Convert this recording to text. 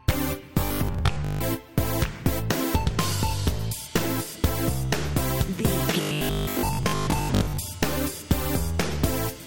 (no speech)